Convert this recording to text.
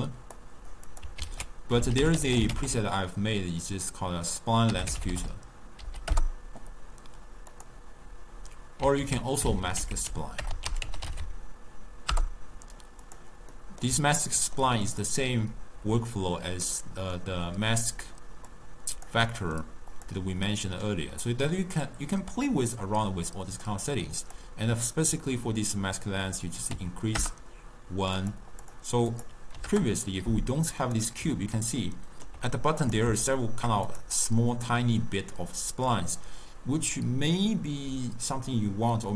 But there is a preset I've made. It's just called a spline length filter. Or you can also mask a spline. This mask spline is the same workflow as the mask factor that we mentioned earlier, so that you can play around with all these kind of settings. And specifically for this mask length, you just increase 1. So previously, if we don't have this cube, you can see at the bottom there are several kind of small tiny bit of splines, which may be something you want or